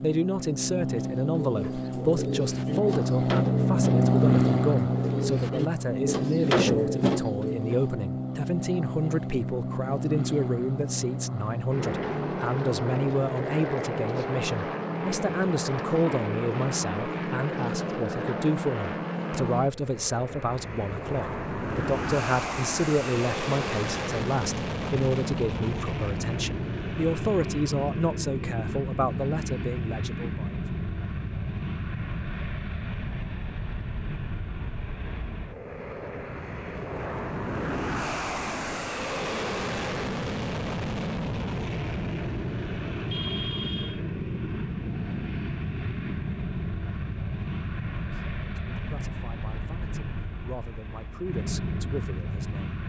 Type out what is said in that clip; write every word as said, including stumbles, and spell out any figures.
They do not insert it in an envelope, but just fold it up and fasten it with a little gum, so that the letter is merely sure to be torn in the opening. seventeen hundred people crowded into a room that seats nine hundred, and as many were unable to gain admission, Mister Anderson called on me in my cell and asked what I could do for him. It arrived of itself about one o'clock. The doctor had considerately left my case till last, in order to give me proper attention. The authorities are not so careful about the letter being legible by it. It would gratify my vanity rather than my prudence to reveal his name.